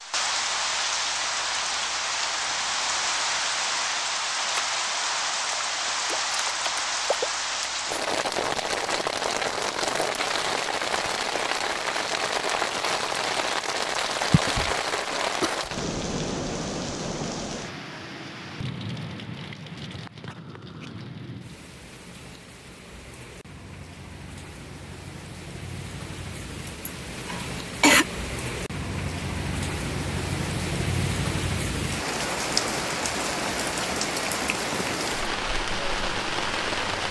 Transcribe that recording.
(no speech)